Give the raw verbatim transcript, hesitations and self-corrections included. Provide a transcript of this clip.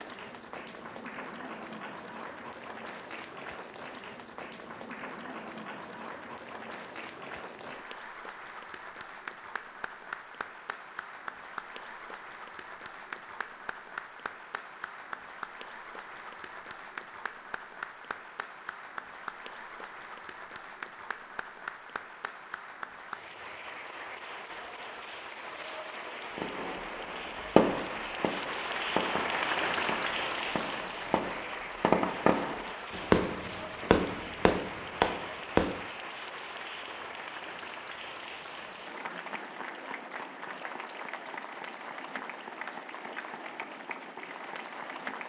(no speech)